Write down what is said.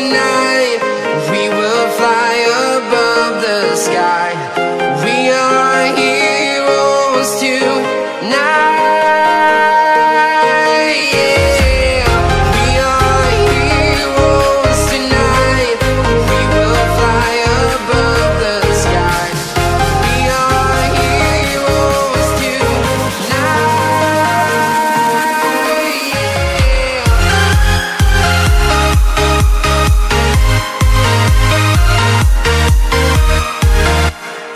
Tonight we will fly above the sky. We are heroes tonight.